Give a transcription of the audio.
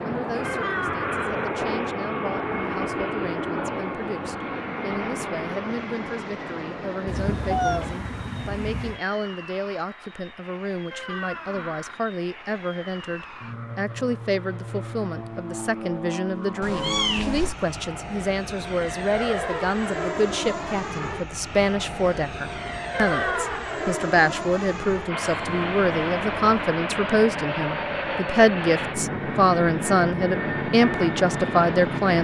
Under those circumstances had the change now wrought in the household arrangements been produced, and in this way had Midwinter's victory over his own fatalism, by making Alan the daily occupant of a room which he might otherwise hardly ever have entered, actually favored the fulfillment of the second vision of the dream. To these questions his answers were as ready as the guns of the good ship Captain for the Spanish four-decker. Mr. Bashwood had proved himself to be worthy of the confidence reposed in him. The Pedgifts, father and son, had amply justified their client's